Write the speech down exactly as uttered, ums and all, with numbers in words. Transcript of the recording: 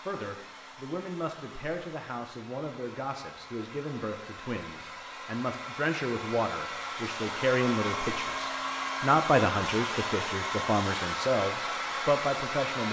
Further, the women must repair to the house of one of their gossips who has given birth to twins, and must drench her with water, which they carry in little pitchers, not by the hunters, the fishers, the farmers themselves, but by professional